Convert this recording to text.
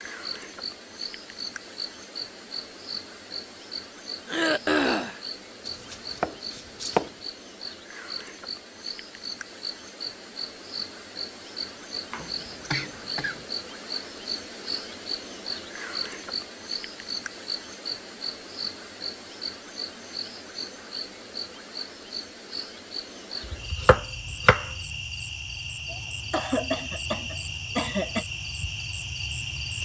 (no speech)